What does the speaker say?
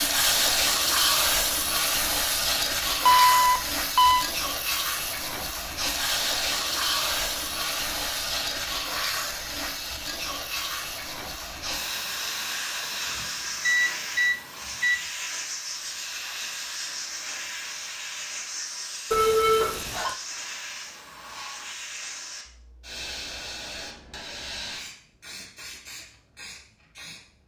(no speech)